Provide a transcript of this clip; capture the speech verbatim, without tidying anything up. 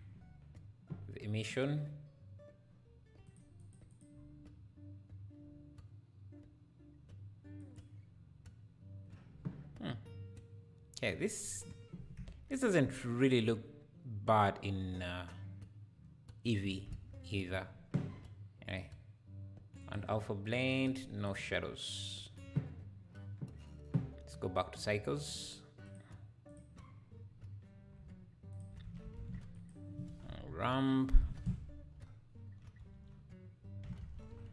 with emission. Hmm. Okay, this this doesn't really look bad in uh, Eevee either. Anyway, and Alpha Blend, no shadows. Let's go back to cycles. Ramp.